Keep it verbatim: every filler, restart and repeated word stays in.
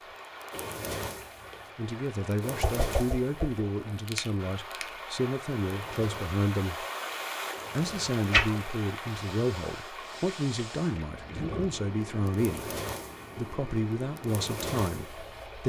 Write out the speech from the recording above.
and together they rushed out through the open door into the sunlight, Sir Nathaniel close behind them. As the sand is being poured into the roll hole, quantities of dynamite can also be thrown in, the property without loss of time.